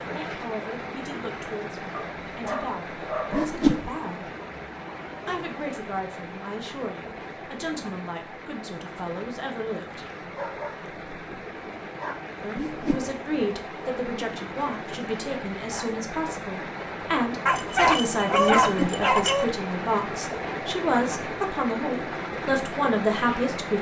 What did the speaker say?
However, he did look towards her, and he bowed. Such a bow! I have a great regard for him, I assure you. A gentlemanlike, good sort of fellow as ever lived." Then it was agreed that the projected walk should be taken as soon as possible, and, setting aside the misery of this pretty new box, she was, upon the whole, left one of the happiest creatures